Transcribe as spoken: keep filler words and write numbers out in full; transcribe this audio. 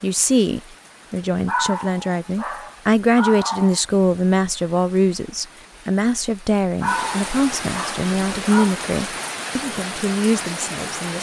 "You see," rejoined Chauvelin dryly, "I graduated in the school of the master of all ruses, a master of daring, and a past master in the art of mimicry." Leave them to amuse themselves in this